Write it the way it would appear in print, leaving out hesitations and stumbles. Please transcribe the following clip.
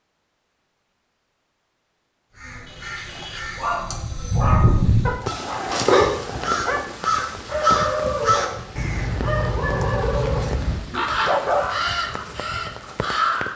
(no speech)